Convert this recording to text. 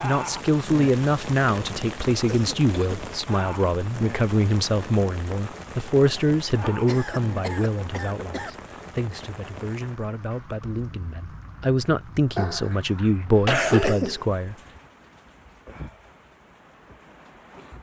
"Not skilfully enough now to take place against you, Will," smiled Robin, recovering himself more and more. The foresters had been overcome by Will and his outlaws, thanks to the diversion brought about by the Lincoln men. "I was not thinking so much of you, boy," replied the Squire.